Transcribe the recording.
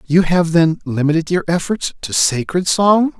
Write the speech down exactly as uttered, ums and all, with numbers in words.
You have then limited your efforts to sacred song?